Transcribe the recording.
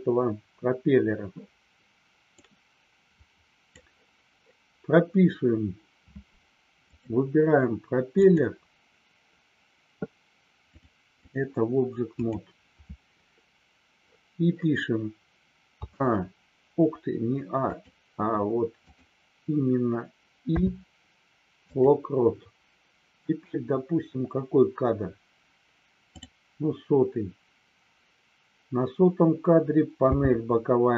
пропеллеров. Прописываем, выбираем пропеллер. Это в Object Mode. И пишем не вот именно и локрот. Теперь, допустим, какой кадр? Ну, 100-й. На 100-м кадре панель боковая